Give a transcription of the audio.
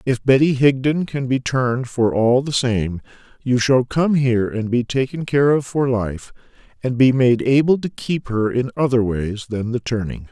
If Betty Higdon can be turned for all the same, you shall come here and be taken care of for life, and be made able to keep her in other ways than the turning.